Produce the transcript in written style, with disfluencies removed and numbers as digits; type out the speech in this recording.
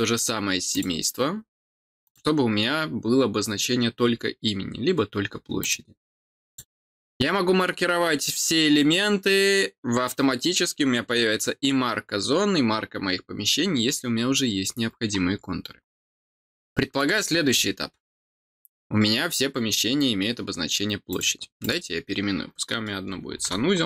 то же самое семейство, чтобы у меня было обозначение только имени, либо только площади. Я могу маркировать все элементы, автоматически у меня появится и марка зон, и марка моих помещений, если у меня уже есть необходимые контуры. Предполагаю следующий этап. У меня все помещения имеют обозначение площадь. Дайте я переименую. Пускай у меня одно будет санузел.